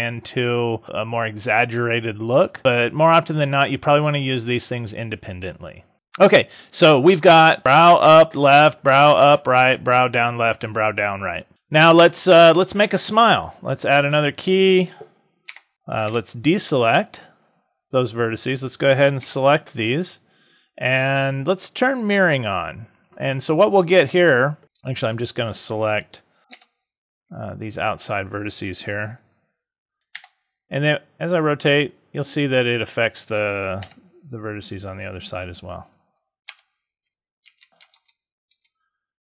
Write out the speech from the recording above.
into a more exaggerated look, but more often than not, you probably want to use these things independently. Okay, so we've got brow up left, brow up right, brow down left, and brow down right. Now let's make a smile. Let's add another key. Let's deselect those vertices. Let's go ahead and select these. And let's turn mirroring on. And so what we'll get here, actually I'm just going to select these outside vertices here. And then as I rotate, you'll see that it affects the vertices on the other side as well.